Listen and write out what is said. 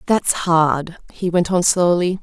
That's hard, he went on slowly.